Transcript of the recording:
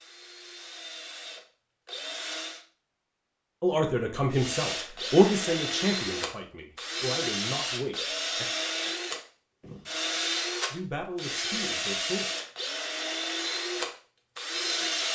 Tell Arthur to come himself, or to send a champion to fight me, for I will not wait. Do battle with spears or swords?